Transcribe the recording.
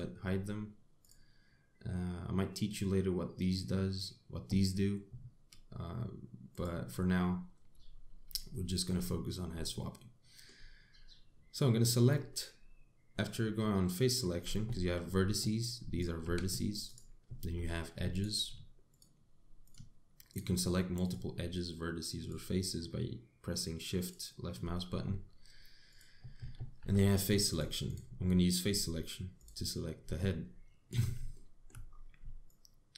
hide them. I might teach you later what these do, but for now we're just going to focus on head swapping. So I'm going to select, after going on face selection, because you have vertices, these are vertices, then you have edges. You can select multiple edges, vertices, or faces by pressing Shift left mouse button. And then you have face selection. I'm going to use face selection to select the head.